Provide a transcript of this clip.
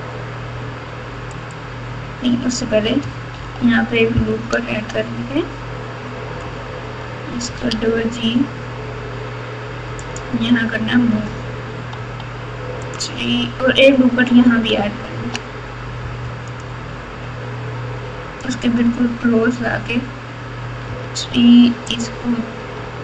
नहीं, उससे पहले यहाँ पे एक लूप पर ऐड करनी है, इसका G यहाँ करना है मूव 3 और एक लूप पर यहाँ भी ऐड करना है। उसके बिल्कुल क्लोज लाके 3 इसको